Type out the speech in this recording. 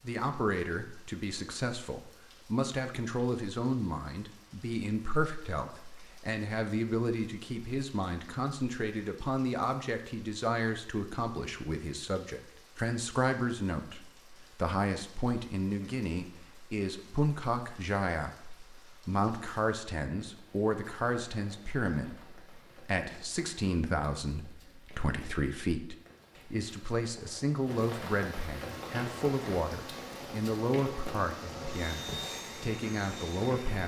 The operator, to be successful, must have control of his own mind, be in perfect health, and have the ability to keep his mind concentrated upon the object he desires to accomplish with his subject. Transcriber's note: the highest point in New Guinea is Puncak Jaya, Mount Carstens, or the Carstens Pyramid, at 16,023 feet, is to place a single loaf bread pan, half full of water, in the lower part of the piano, taking out the lower panel